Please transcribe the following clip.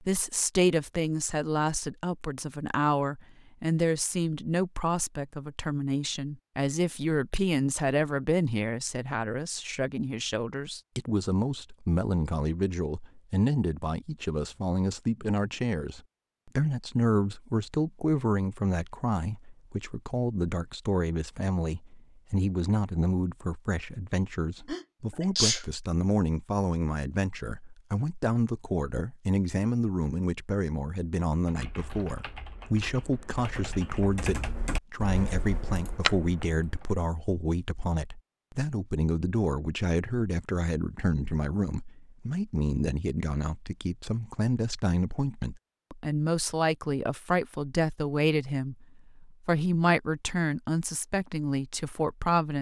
This state of things had lasted upwards of an hour, and there seemed no prospect of a termination. "As if Europeans had ever been here," said Hatteras, shrugging his shoulders. It was a most melancholy vigil, and ended by each of us falling asleep in our chairs. Ernest's nerves were still quivering from that cry, which recalled the dark story of his family, and he was not in the mood for fresh adventures. Before breakfast on the morning following my adventure, I went down the corridor and examined the room in which Barrymore had been on the night before. We shuffled cautiously towards it, trying every plank before we dared to put our whole weight upon it. That opening of the door, which I had heard after I had returned to my room, might mean that he had gone out to keep some clandestine appointment. And most likely a frightful death awaited him, for he might return unsuspectingly to Fort Providence